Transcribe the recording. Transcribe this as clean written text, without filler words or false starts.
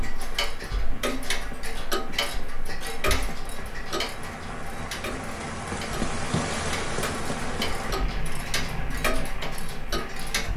(no speech)